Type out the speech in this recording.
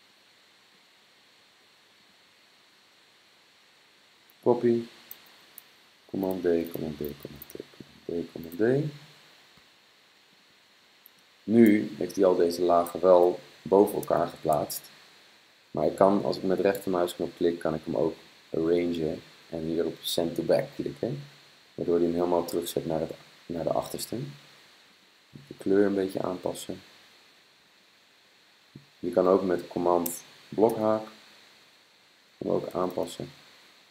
Copy, Command D, Command D, Command D, Command D, Command D. Nu heeft hij al deze lagen wel boven elkaar geplaatst. Maar ik kan, als ik met de rechtermuisknop klik, kan ik hem ook arrangen en hier op Send to Back klikken. Waardoor hij hem helemaal terugzet naar de achterste. De kleur een beetje aanpassen. Je kan ook met Command blokhaak hem ook aanpassen.